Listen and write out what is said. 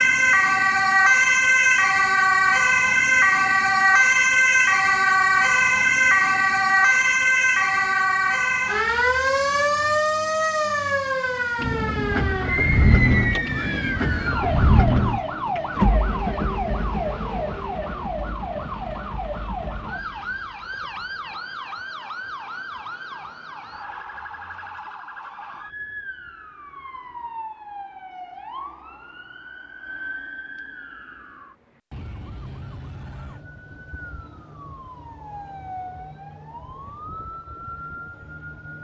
(no speech)